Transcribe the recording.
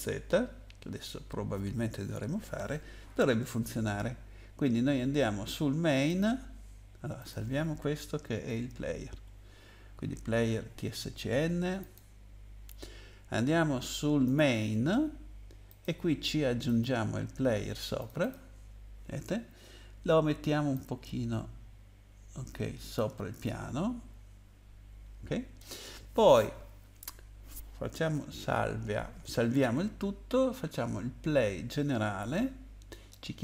Z, che adesso probabilmente dovremo fare, dovrebbe funzionare. Quindi noi andiamo sul main, allora salviamo questo che è il player, quindi player tscn, andiamo sul main e qui ci aggiungiamo il player sopra, vedete? Lo mettiamo un pochino, ok, sopra il piano, ok? Poi facciamo salviamo il tutto, facciamo il play generale,